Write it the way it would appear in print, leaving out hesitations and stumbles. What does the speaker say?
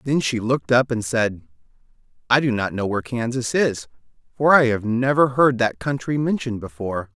Then she looked up and said, "I do not know where Kansas is, for I have never heard that country mentioned before."